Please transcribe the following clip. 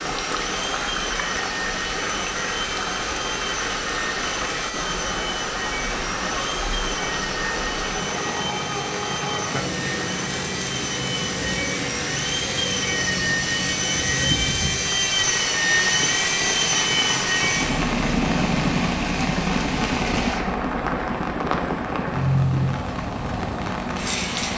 (no speech)